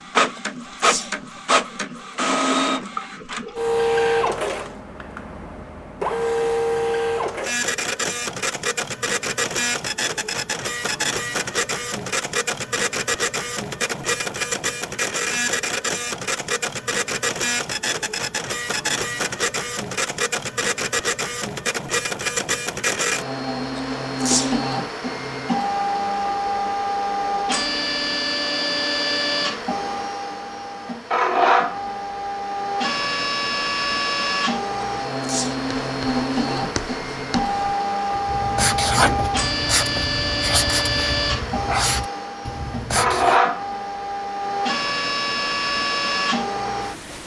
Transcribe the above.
(no speech)